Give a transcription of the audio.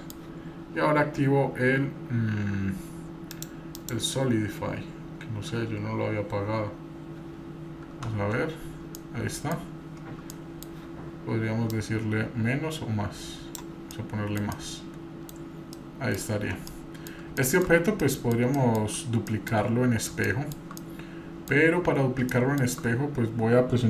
Y ahora activo el Solidify, que no sé, yo no lo había apagado. Vamos a ver, ahí está. Podríamos decirle menos o más. Vamos a ponerle más. Ahí estaría. Este objeto pues podríamos duplicarlo en espejo, pero para duplicarlo en espejo pues voy a presionar